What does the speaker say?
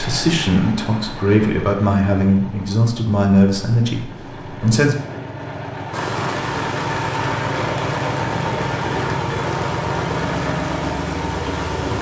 physician talks gravely about my having exhausted my nervous energy and says,